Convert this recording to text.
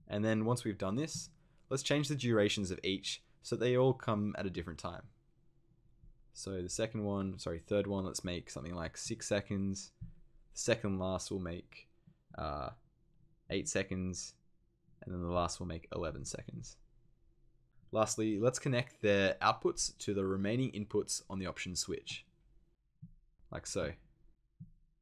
And then once we've done this, let's change the durations of each so they all come at a different time. So the third one, let's make something like 6 seconds. The second last we'll make 8 seconds. And then the last will make 11 seconds. Lastly, let's connect their outputs to the remaining inputs on the option switch. Like so.